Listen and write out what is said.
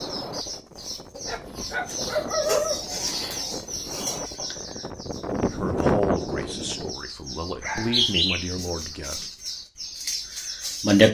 I recall Grace's story from Lily. Believe me, my dear Lord guest.